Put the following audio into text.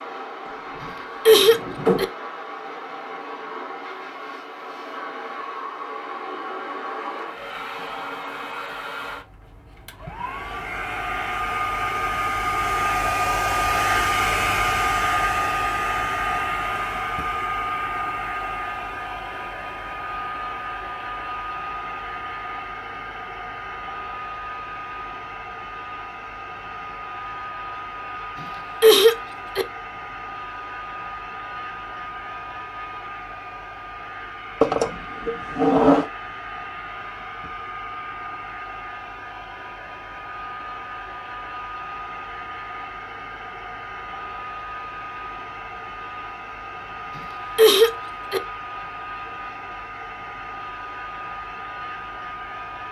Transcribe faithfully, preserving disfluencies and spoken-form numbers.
(no speech)